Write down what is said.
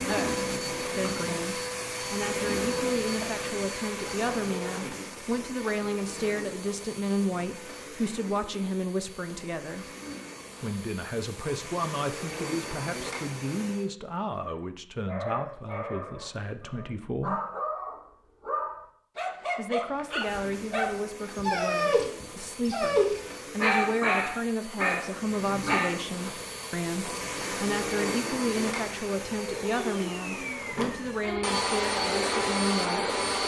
said Graham, and after an equally ineffectual attempt at the other man, went to the railing and stared at the distant men in white, who stood watching him and whispering together. When dinner has oppressed one, I think it is perhaps the gloomiest hour which turns up out of the sad 24. As they crossed the gallery, he heard a whisper from below, a sleeper, and was aware of a turning of heads, a hum of observation, and after an equally ineffectual attempt at the other man, went to the railing and stared at the distant men in white,